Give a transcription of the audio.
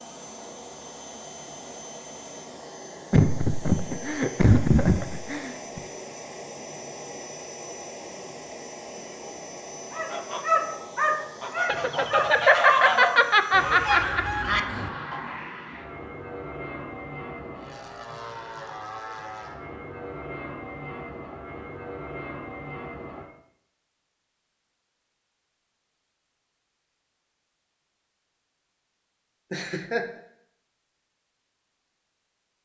(no speech)